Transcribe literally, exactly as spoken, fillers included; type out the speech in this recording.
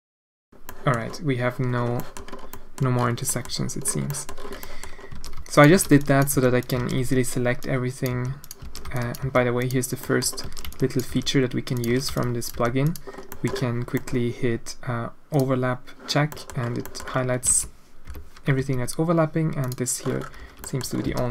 Alright, we have no no more intersections, it seems. So I just did that so that I can easily select everything. Uh, and by the way, here's the first little feature that we can use from this plugin. We can quickly hit uh, overlap check, and it highlights everything that's overlapping, and this here seems to be the only